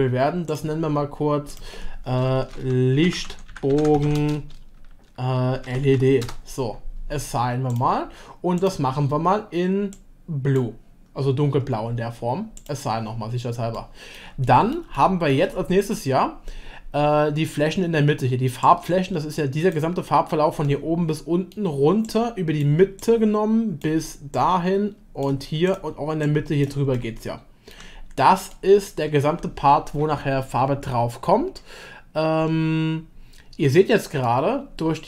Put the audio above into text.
werden. Das nennen wir mal kurz Lichtbogen LED. So, assignen wir mal und das machen wir mal in Blue. Also dunkelblau in der Form. Assign nochmal, sicherheitshalber. Dann haben wir jetzt als nächstes die Flächen in der Mitte hier. Die Farbflächen, das ist ja dieser gesamte Farbverlauf von hier oben bis unten runter, über die Mitte genommen, bis dahin und hier und auch in der Mitte hier drüber geht es ja. Das ist der gesamte Part, wo nachher Farbe drauf kommt. Ihr seht jetzt gerade, durch